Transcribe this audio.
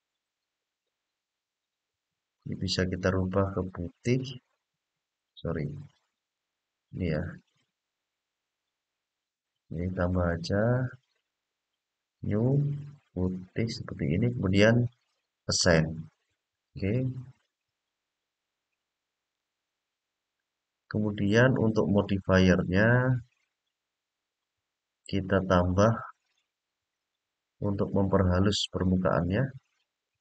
Ini bisa kita rubah ke putih. Sorry. Ini ya. Ini tambah aja new putih seperti ini, kemudian assign. Oke. Kemudian untuk modifiernya kita tambah untuk memperhalus permukaannya.